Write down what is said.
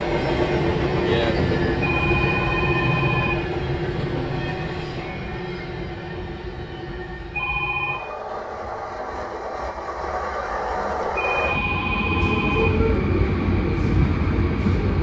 Yeah.